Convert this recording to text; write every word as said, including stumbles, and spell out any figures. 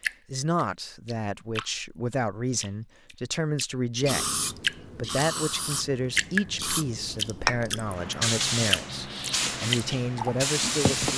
is not that which, without reason, determines to reject, but that which considers each piece of apparent knowledge on its merits, and retains whatever still appears